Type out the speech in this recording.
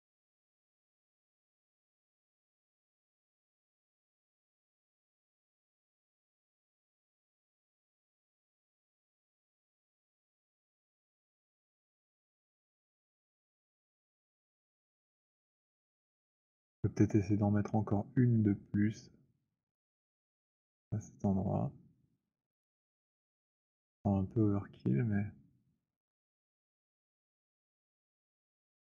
Je vais peut-être essayer d'en mettre encore une de plus à cet endroit. Un peu overkill, mais...